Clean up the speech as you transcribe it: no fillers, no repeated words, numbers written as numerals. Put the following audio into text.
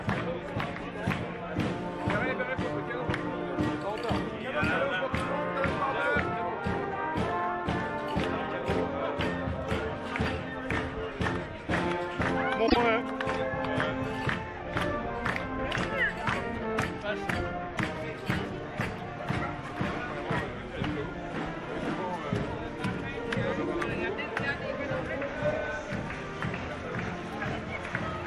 (no speech)